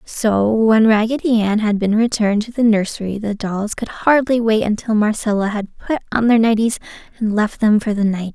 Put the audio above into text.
So, when Raggedy Ann had been returned to the nursery, the dolls could hardly wait until Marcella had put on their nighties and left them for the night.